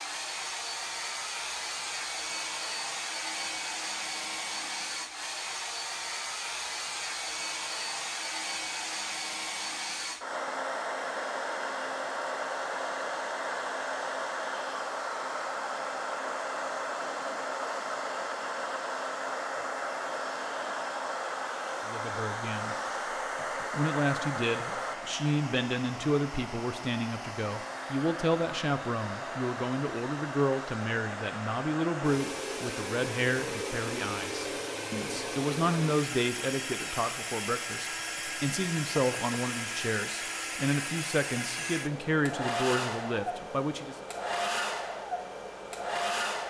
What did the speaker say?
Again. When at last he did, she, Bendon, and 2 other people were standing up to go. You will tell that chaperone you are going to order the girl to marry that knobby little brute with the red hair and fairy eyes. It was not in those days etiquette to talk before breakfast, and seated himself on one of these chairs, and in a few seconds he had been carried to the doors of a lift, by which he